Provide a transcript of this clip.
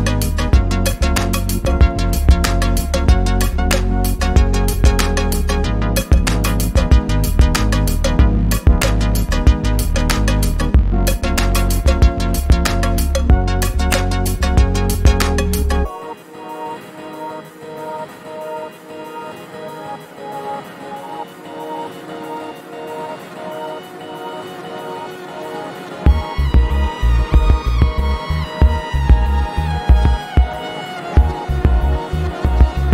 (no speech)